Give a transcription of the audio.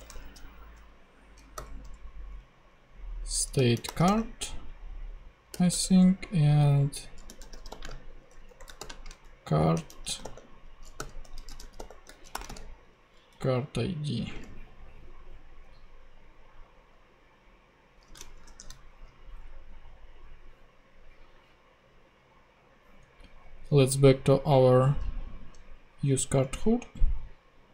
state card, I think, and card ID. Let's back to our use card hook.